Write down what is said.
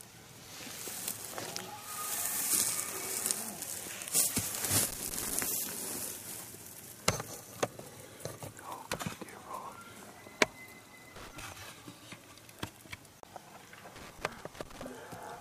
(no speech)